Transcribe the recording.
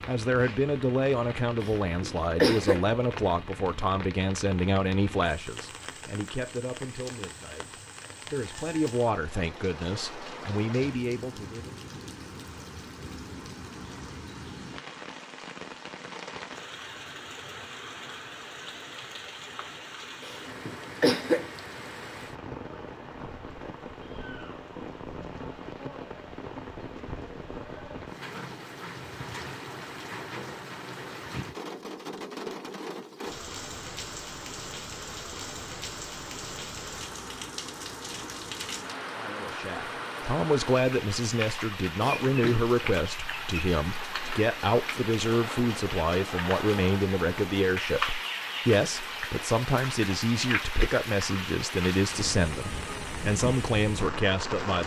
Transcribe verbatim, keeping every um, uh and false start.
As there had been a delay on account of the landslide, it was eleven o'clock before Tom began sending out any flashes, and he kept it up until midnight. There is plenty of water, thank goodness, and we may be able to get it. Tom was glad that Missus Nestor did not renew her request to him to get out the reserve food supply from what remained in the wreck of the airship. Yes, but sometimes it is easier to pick up messages than it is to send them, and some claims were cast up by